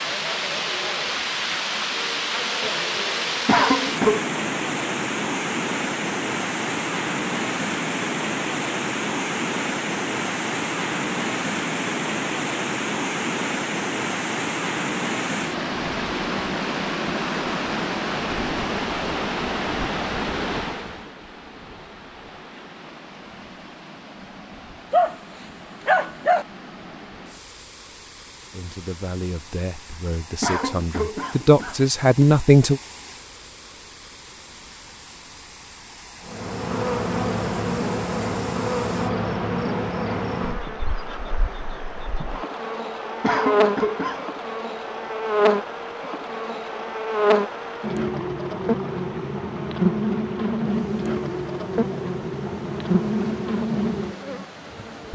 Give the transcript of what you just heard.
Into the valley of death rode the 600. The doctors had nothing to...